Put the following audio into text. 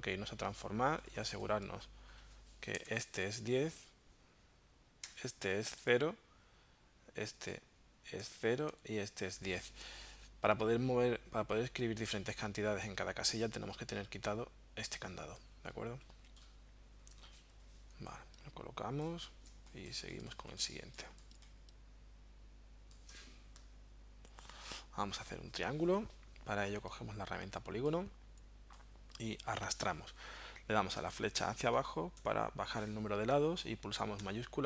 Ok, irnos a transformar y asegurarnos que este es 10, este es 0, este es 0 y este es 10. Para poder escribir diferentes cantidades en cada casilla tenemos que tener quitado este candado, ¿de acuerdo? Vale, lo colocamos y seguimos con el siguiente. Vamos a hacer un triángulo. Para ello cogemos la herramienta polígono y arrastramos. Le damos a la flecha hacia abajo para bajar el número de lados y pulsamos mayúscula